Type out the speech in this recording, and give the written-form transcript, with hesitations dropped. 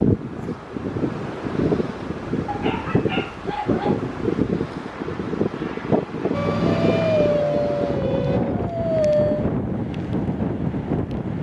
(no speech)